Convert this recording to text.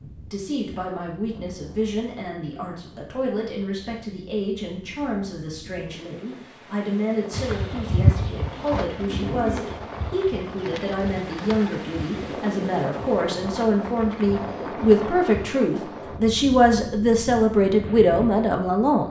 Deceived by my weakness of vision and the arts of the toilet in respect to the age and charms of this strange lady, I demanded so enthusiastically of Talbot who she was, he concluded that I meant the younger beauty, as a matter of course, and so informed me, with perfect truth, that she was the celebrated widow Madame Lalande.